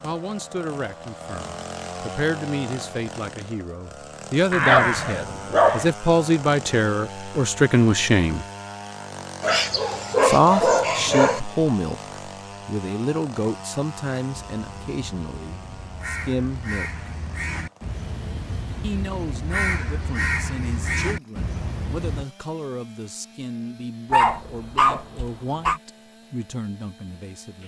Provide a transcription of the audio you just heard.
while one stood erect and firm, prepared to meet his fate like a hero. The other bowed his head, as if palsied by terror or stricken with shame. Soft sheep whole milk, with a little goat sometimes and occasionally skim milk. He knows no difference in his children, whether the color of the skin be red or black or white, returned Duncan evasively.